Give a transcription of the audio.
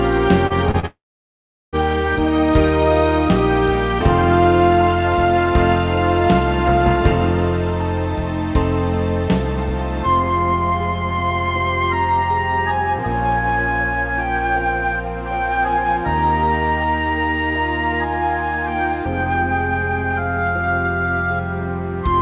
(no speech)